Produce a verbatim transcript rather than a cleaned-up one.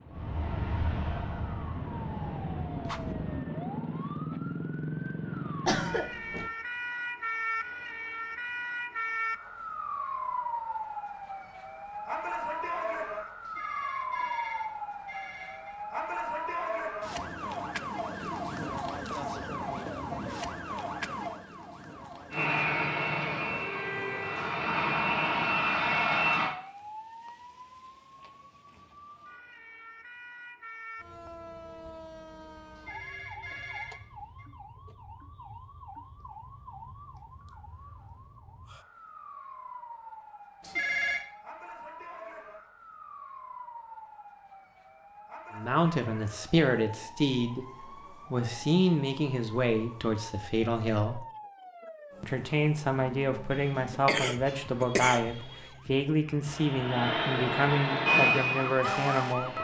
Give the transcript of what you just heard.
Mounted on a spirited steed, was seen making his way towards the fatal hill. I entertained some idea of putting myself on a vegetable diet, vaguely conceiving that in becoming a omnivorous animal,